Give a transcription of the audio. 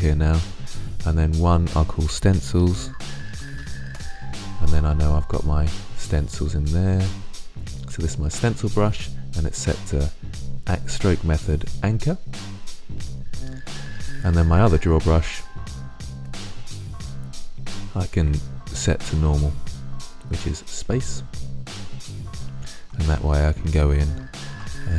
here now, and then one I'll call stencils, and then I know I've got my stencils in there. So this is my stencil brush, and it's set to stroke method anchor. And then my other draw brush I can set to normal, which is space, and that way I can go in